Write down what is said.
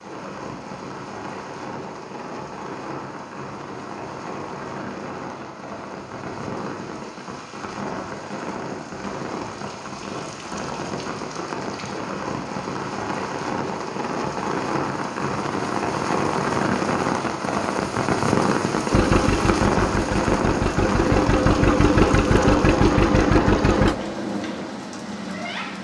(no speech)